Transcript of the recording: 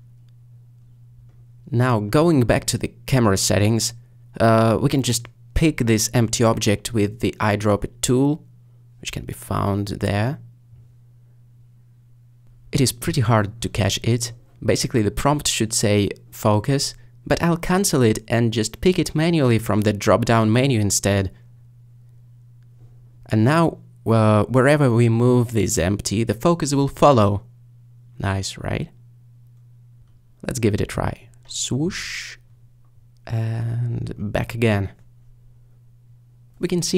Now, going back to the camera settings, we can just pick this empty object with the eyedropper tool, which can be found there. It is pretty hard to catch it. Basically, the prompt should say focus, but I'll cancel it and just pick it manually from the drop-down menu instead. And now, wherever we move this empty, the focus will follow. Nice, right? Let's give it a try. Swoosh, and back again. We can see